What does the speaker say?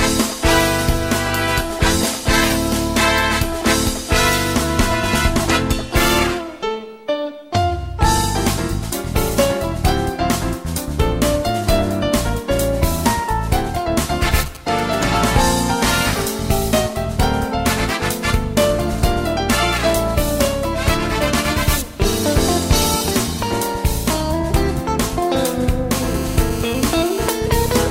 (no speech)